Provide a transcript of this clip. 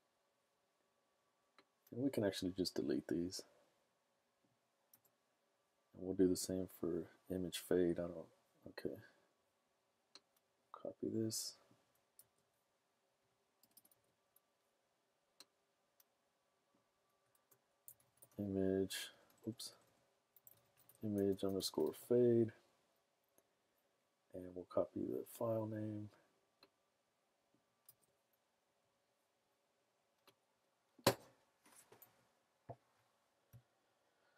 And we can actually just delete these. And we'll do the same for image fade. Okay. Copy this. Image underscore fade. And we'll copy the file name.